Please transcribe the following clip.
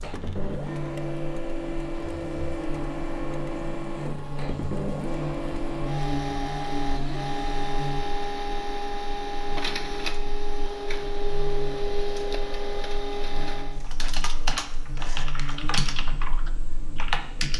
(no speech)